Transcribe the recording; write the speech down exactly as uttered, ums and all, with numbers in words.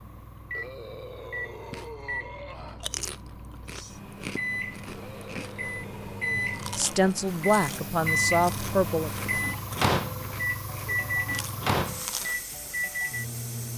Stenciled black upon the soft purple of